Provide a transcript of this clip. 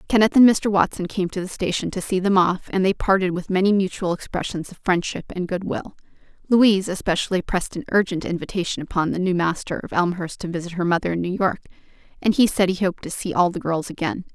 Kenneth and Mr. Watson came to the station to see them off, and they parted with many mutual expressions of friendship and goodwill. Louise especially pressed an urgent invitation upon the new master of Elmhurst to visit her mother in New York, and he said he hoped to see all the girls again.